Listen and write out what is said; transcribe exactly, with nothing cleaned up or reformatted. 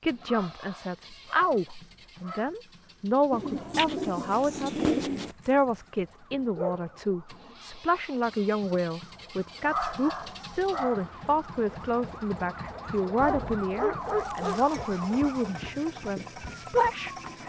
Kid jumped and said, "Ow!" And then, no one could ever tell how it happened, there was Kid in the water too, splashing like a young whale, with Cat's hook still holding fast to his clothes in the back, flew right up in the air, and one of her new wooden shoes went splash